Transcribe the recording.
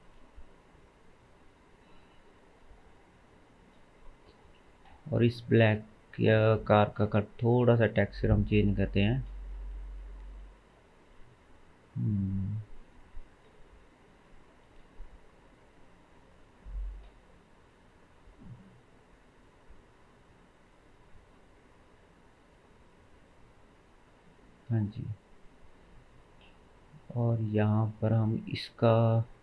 और इस black car का थोड़ा सा टेक्सचर हम चेंज करते हैं। हाँ जी, और यहाँ पर हम इसका